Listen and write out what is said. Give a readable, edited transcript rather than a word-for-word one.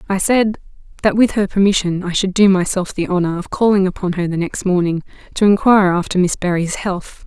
I said that with her permission I should do myself the honour of calling upon her the next morning to inquire after Miss Berry's health.